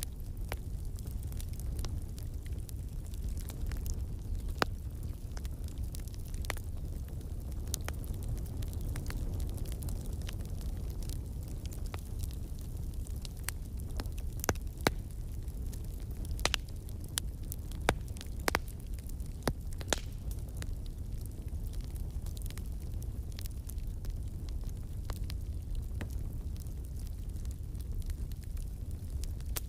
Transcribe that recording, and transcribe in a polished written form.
(no speech)